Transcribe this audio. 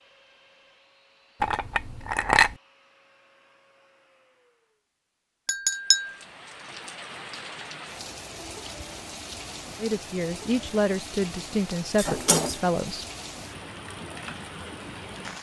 It appears each letter stood distinct and separate from its fellows.